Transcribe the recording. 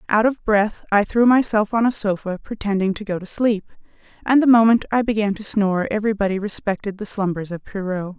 Out of breath, I threw myself on a sofa, pretending to go to sleep, and the moment I began to snore, everybody respected the slumbers of Pierrot.